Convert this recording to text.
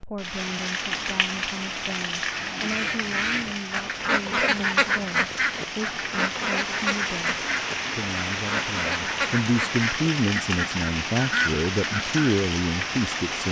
Poor Brandon sat down upon a stone, and as he longingly watched the returning form, Aitken played a new bit. Demands on the piano induced improvements in its manufacture that materially increased its